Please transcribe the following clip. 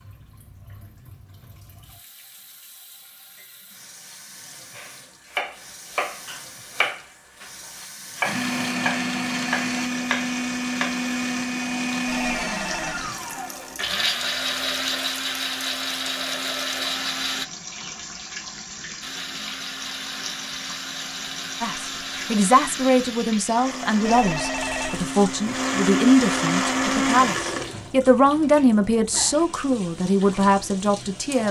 Exasperated with himself and with others, with the fortunate, with the indifferent, with the callous. Yet the wrong done him appeared so cruel that he would perhaps have dropped a tear